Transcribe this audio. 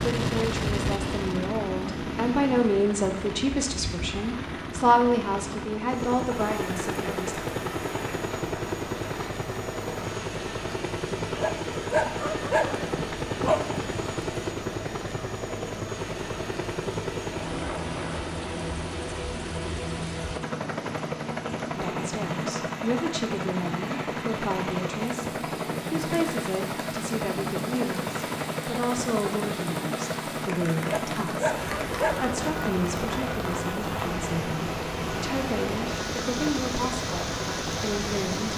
Pretty furniture is less than a year old, and by no means of the cheapest description. Slovenly housekeeping had dulled the brightness of the house. Downstairs. You're the chief of your men, replied Beatrice. Whose place is it to see that we get news, but also a working house, the word task. That struck me as particularly significant. Typewriter, if the thing were possible, and